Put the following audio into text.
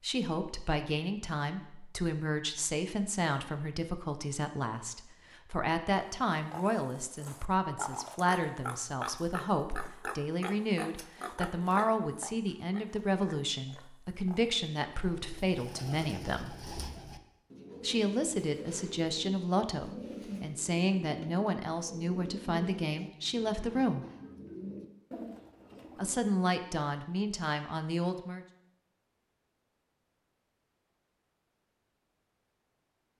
She hoped, by gaining time, to emerge safe and sound from her difficulties at last, for at that time royalists in the provinces flattered themselves with a hope, daily renewed, that the morrow would see the end of the revolution, a conviction that proved fatal to many of them. She elicited a suggestion of Loto, and saying that no one else knew where to find the game, she left the room. A sudden light dawned meantime on the old merchant.